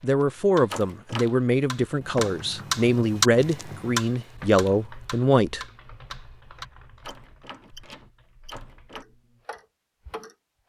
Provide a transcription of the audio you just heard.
There were 4 of them, and they were made of different colors, namely red, green, yellow, and white.